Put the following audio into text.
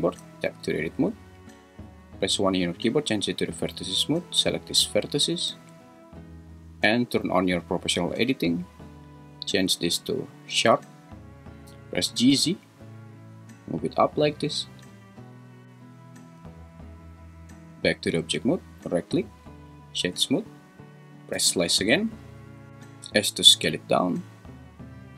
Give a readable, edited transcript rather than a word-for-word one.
keyboard, tap to edit mode. Press 1 on your keyboard, change it to the vertices mode, select these vertices, and turn on your proportional editing. Change this to sharp. Press GZ, move it up like this. Back to the object mode, right click, shade smooth, press slice again, S to scale it down,